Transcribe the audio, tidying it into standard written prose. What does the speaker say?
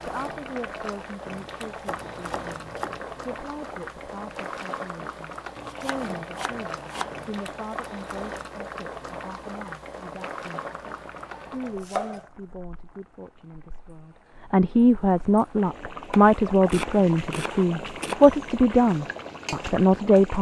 After the explosion from the two ships he applied to it the power of calculation, showing him the children, whom the father embraced and kissed for half an hour without thinking. Truly one must be born to good fortune in this world, and he who has not luck might as well be thrown into the sea. What is to be done? That not a day